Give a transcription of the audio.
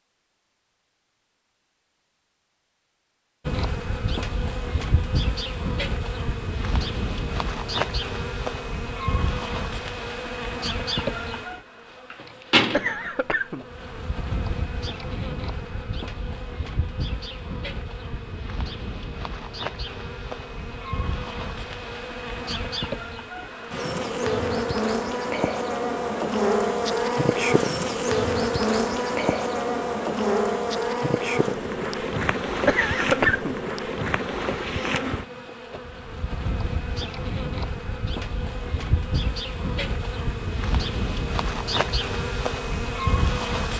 (no speech)